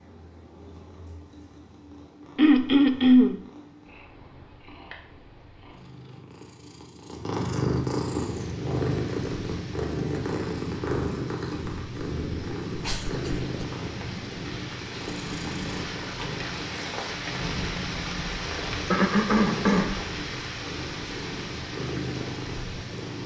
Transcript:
(no speech)